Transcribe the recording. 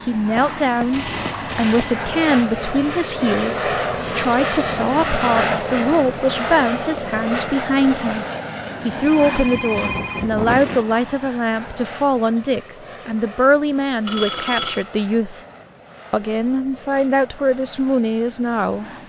He knelt down, and with the can between his heels, tried to saw apart the rope which bound his hands behind him. He threw open the door, and allowed the light of a lamp to fall on Dick and the burly man who had captured the youth. "Log in and find out where this Mooney is now,"